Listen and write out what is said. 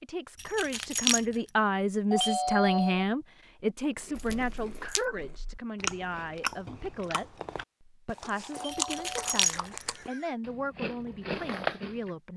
It takes courage to come under the eyes of Mrs. Tellingham. It takes supernatural courage to come under the eye of Picolette. But classes won't begin until Saturday, and then the work will only be planned for the real opening.